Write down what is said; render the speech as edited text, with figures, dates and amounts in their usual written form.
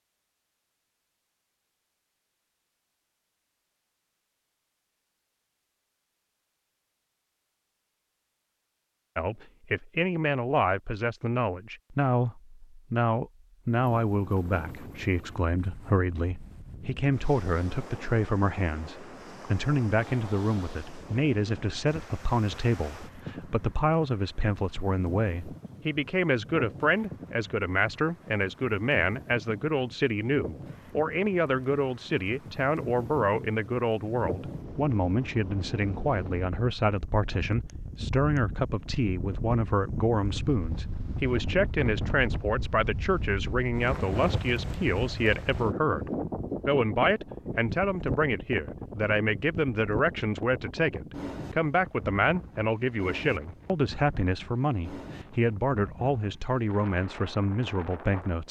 If any man alive possessed the knowledge. Now I will go back, she exclaimed, hurriedly. He came toward her and took the tray from her hands, and turning back into the room with it, made as if to set it upon his table, but the piles of his pamphlets were in the way. He became as good a friend, as good a master, and as good a man as the good old city knew, or any other good old city, town, or borough in the good old world. One moment she had been sitting quietly on her side of the partition, stirring her cup of tea with one of her Gorham spoons. He was checked in his transports by the churches ringing out the lustiest peals he had ever heard. Go and buy it, and tell them to bring it here, that I may give them the directions where to take it. Come back with the man, and I'll give you a shilling. All his happiness for money. He had bartered all his tardy romance for some miserable banknotes.